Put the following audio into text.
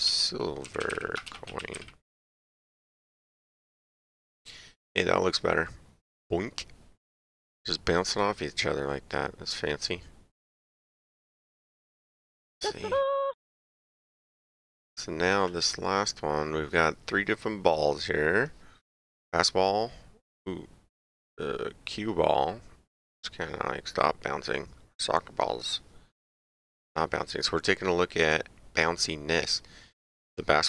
silver coin. Hey, that looks better. Boink. Just bouncing off each other like that. That's fancy. Let's see. So now this last one, we've got 3 different balls here. Fastball. Ooh. Cue ball. It's kind of like stop bouncing. Soccer balls. Not bouncing. So we're taking a look at bounciness. The basketball